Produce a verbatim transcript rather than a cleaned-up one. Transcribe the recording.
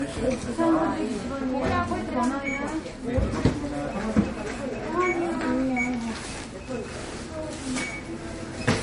(no speech)